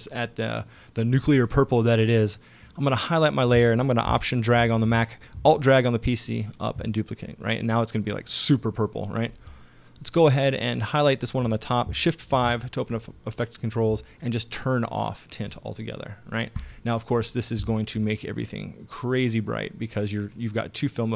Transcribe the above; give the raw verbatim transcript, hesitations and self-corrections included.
at the, the nuclear purple that it is. I'm going to highlight my layer, and I'm going to option drag on the Mac, alt drag on the P C up and duplicate, right? And now it's going to be like super purple, right? Let's go ahead and highlight this one on the top, shift five to open up effects controls, and just turn off tint altogether, right? Now, of course, this is going to make everything crazy bright because you're, you've got two film